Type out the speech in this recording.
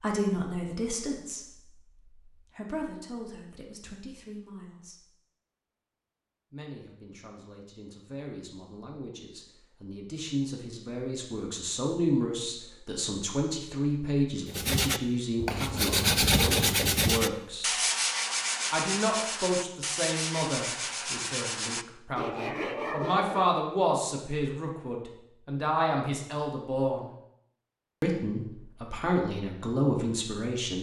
I do not know the distance. Her brother told her that it was 23 miles. Many have been translated into various modern languages, and the editions of his various works are so numerous that some 23 pages of the British Museum catalogue his works. I do not boast the same mother, returned Luke proudly, but my father was Sir Piers Rookwood, and I am his elder born. Written, apparently in a glow of inspiration,